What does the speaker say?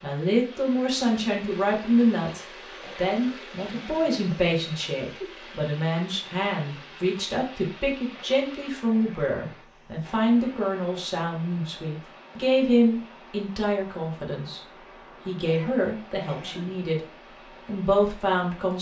A little more sunshine to ripen the nut, then not a boy's impatient shake, but a man's hand reached up to pick it gently from the burr, and find the kernel sound and sweet, gave him entire confidence. He gave her the help she needed, and both found consolation